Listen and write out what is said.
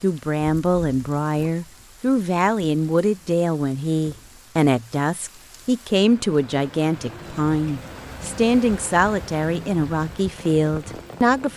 through bramble and briar, through valley and wooded dale went he, and at dusk he came to a gigantic pine, standing solitary in a rocky field.